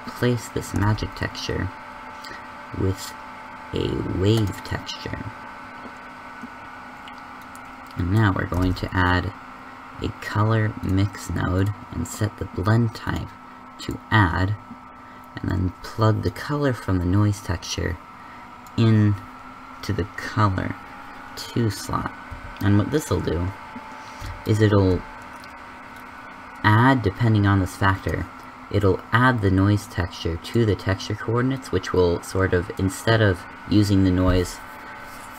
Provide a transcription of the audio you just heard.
replace this magic texture with a wave texture. And now we're going to add a color mix node and set the blend type to add, and then plug the color from the noise texture into the color 2 slot. And what this will do is it'll add, depending on this factor, it'll add the noise texture to the texture coordinates, which will sort of, instead of using the noise